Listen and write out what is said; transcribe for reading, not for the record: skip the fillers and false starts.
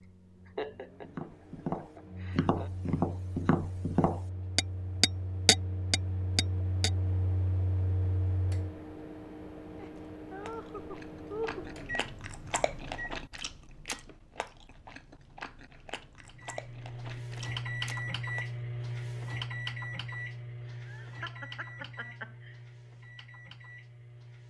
(no speech)